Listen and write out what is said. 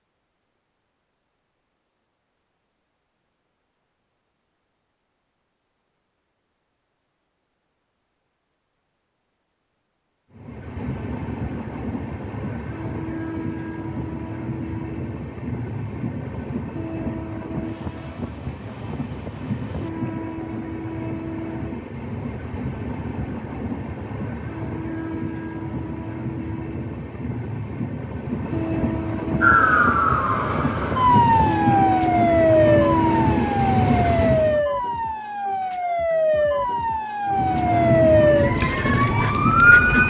(no speech)